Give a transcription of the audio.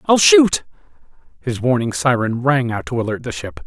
I'll shoot!" His warning siren rang out to alert the ship.